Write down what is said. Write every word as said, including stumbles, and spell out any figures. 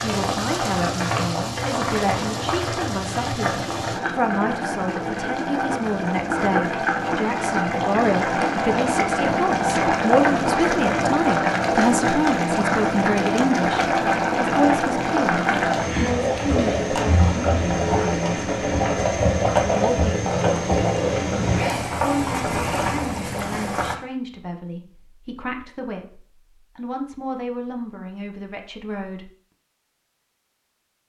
You will find, however, as if you let in the cheeks of my supplement, for I might have sold it for ten guineas more the next day. Jackson, the Oriole, bid me sixty at once. Morland was with me at the time. To her surprise, he spoke in very good English. His voice was pure, and there was a keen strange to Beverley. He cracked the whip, and once more they were lumbering over the wretched road.